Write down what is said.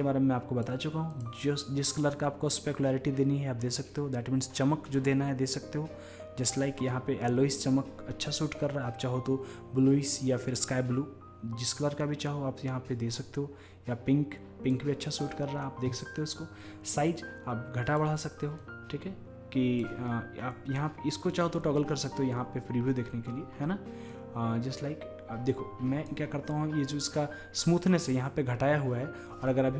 के बारे में मैं आपको बता चुका हूँ। जिस कलर का आपको स्पेकुलरिटी देनी है आप दे सकते हो, दैट मीन्स चमक जो देना है दे सकते हो। जस्ट लाइक यहाँ पे येलोइश चमक अच्छा सूट कर रहा है, आप चाहो तो ब्लूइश या फिर स्काई ब्लू, जिस कलर का भी चाहो आप यहाँ पे दे सकते हो, या पिंक भी अच्छा सूट कर रहा है, आप देख सकते हो इसको। साइज आप घटा बढ़ा सकते हो, ठीक है, कि आप यहाँ इसको चाहो तो टॉगल कर सकते हो यहाँ पे प्रीव्यू देखने के लिए, है ना। जस्ट लाइक अब देखो मैं क्या करता हूँ, ये जो इसका स्मूथनेस है यहाँ पे घटाया हुआ है, और अगर अभी